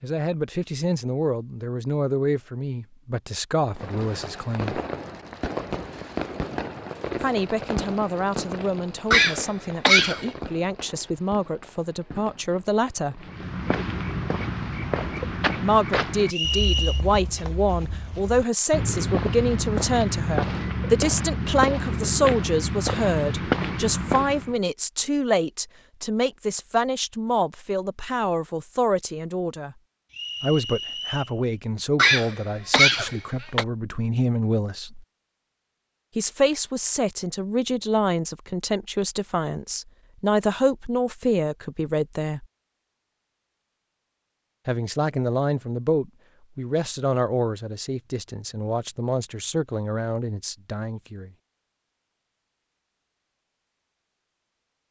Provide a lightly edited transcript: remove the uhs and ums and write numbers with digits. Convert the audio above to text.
As I had but 50 cents in the world, there was no other way for me but to scoff at Willis's claim. Fanny beckoned her mother out of the room and told her something that made her equally anxious with Margaret for the departure of the latter. Margaret did indeed look white and wan, although her senses were beginning to return to her. The distant clank of the soldiers was heard, just 5 minutes too late to make this vanished mob feel the power of authority and order. I was but half awake and so cold that I selfishly crept over between him and Willis. His face was set into rigid lines of contemptuous defiance. Neither hope nor fear could be read there. Having slackened the line from the boat, we rested on our oars at a safe distance and watched the monster circling around in its dying fury.